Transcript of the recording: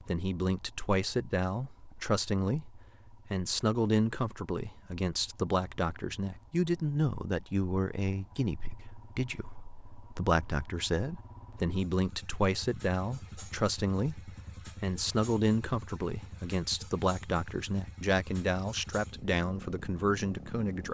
Then he blinked twice at Dal, trustingly, and snuggled in comfortably against the Black Doctor's neck. "You didn't know that you were a guinea pig, did you?" the Black Doctor said. Then he blinked twice at Dal, trustingly, and snuggled in comfortably against the Black Doctor's neck. Jack and Dal strapped down for the conversion to Königsdorf